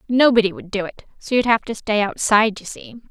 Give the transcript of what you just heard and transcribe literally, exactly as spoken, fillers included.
Nobody would do it, so you'd have to stay outside, you see.